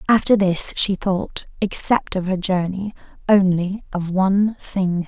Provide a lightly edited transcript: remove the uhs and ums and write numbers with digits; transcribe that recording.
After this, she thought, except of her journey, only of one thing.